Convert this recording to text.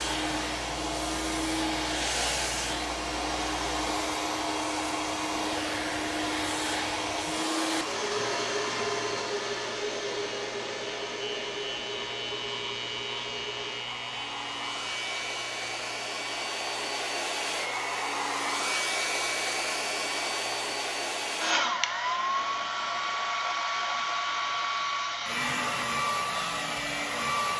(no speech)